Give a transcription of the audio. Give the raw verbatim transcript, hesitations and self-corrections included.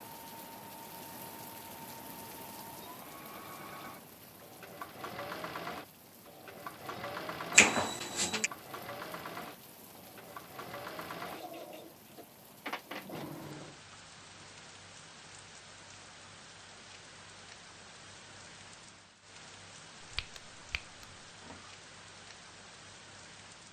(no speech)